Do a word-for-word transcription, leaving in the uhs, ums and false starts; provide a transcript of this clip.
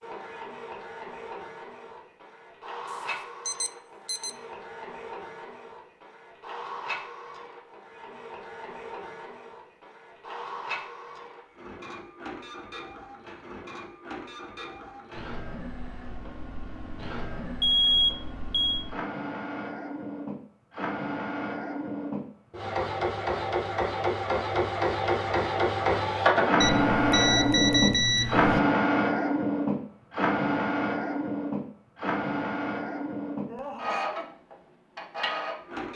(no speech)